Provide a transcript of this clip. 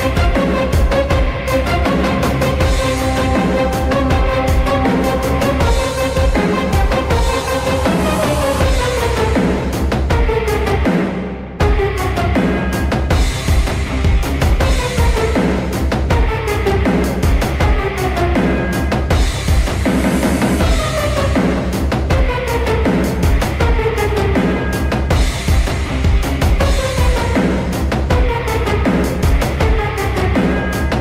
(no speech)